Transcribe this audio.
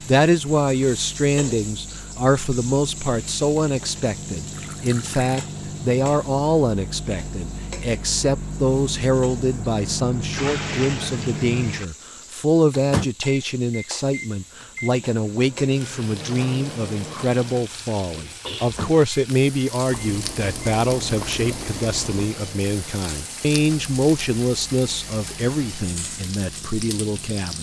That is why your strandings are for the most part so unexpected. In fact, they are all unexpected, except those heralded by some short glimpse of the danger, full of agitation and excitement, like an awakening from a dream of incredible folly. Of course, it may be argued that battles have shaped the destiny of mankind. Strange motionlessness of everything in that pretty little cabin.